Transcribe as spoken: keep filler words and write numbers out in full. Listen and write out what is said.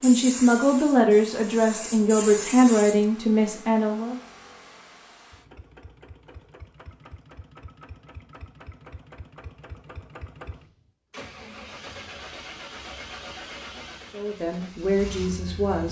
when she smuggled the letters addressed in Gilbert's handwriting to Miss Anova. Showed them where Jesus was.